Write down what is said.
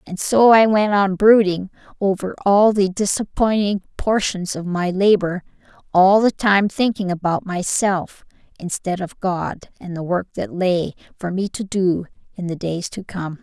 And so I went on brooding over all the disappointing portions of my labor, all the time thinking about myself instead of God and the work that lay for me to do in the days to come.